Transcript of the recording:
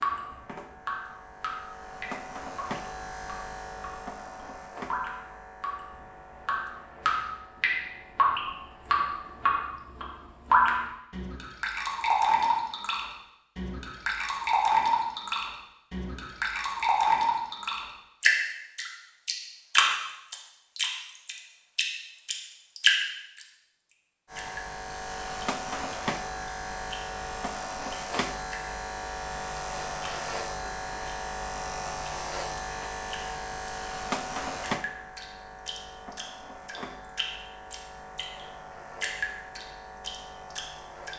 (no speech)